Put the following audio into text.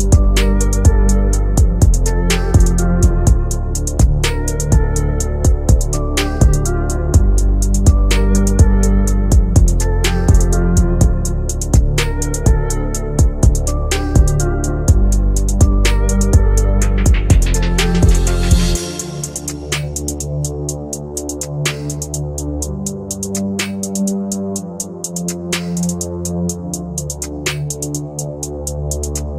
(no speech)